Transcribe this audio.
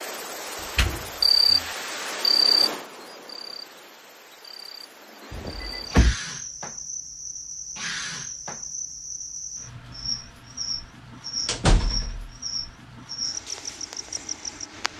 (no speech)